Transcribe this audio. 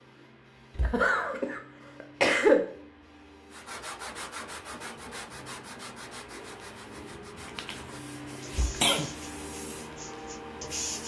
(no speech)